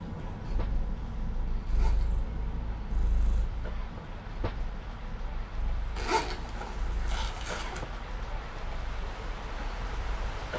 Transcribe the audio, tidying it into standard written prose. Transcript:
(no speech)